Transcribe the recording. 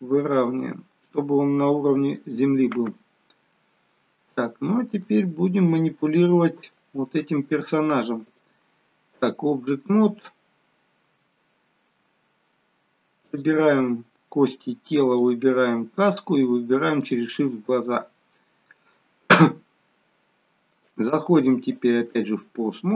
выравниваем, чтобы он на уровне земли был. Так, ну а теперь будем манипулировать вот этим персонажем. Так, Object Mode. Выбираем кости тела, выбираем каску и выбираем через Shift глаза. Заходим теперь опять же в Pose Mode.